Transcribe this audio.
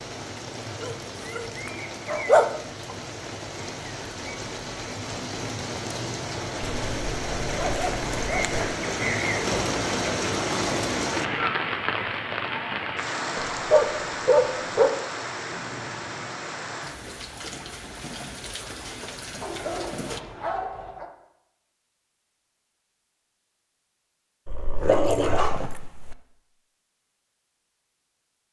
(no speech)